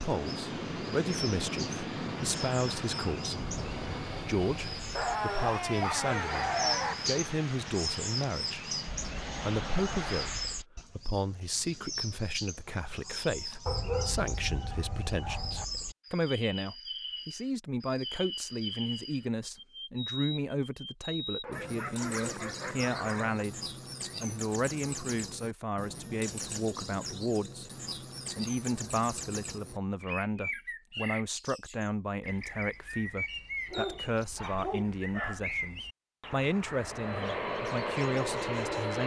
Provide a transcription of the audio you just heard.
Foals, ready for mischief, espoused his cause. George, the Palatine of Sandomir, gave him his daughter in marriage, and the Pope of Rome, upon his secret confession of the Catholic faith, sanctioned his pretensions. Come over here now. He seized me by the coat sleeve in his eagerness and drew me over to the table at which he had been working. Here I rallied, and had already improved so far as to be able to walk about the wards, and even to bask a little upon the veranda, when I was struck down by enteric fever, that curse of our Indian possessions. My interest in him, my curiosity as to his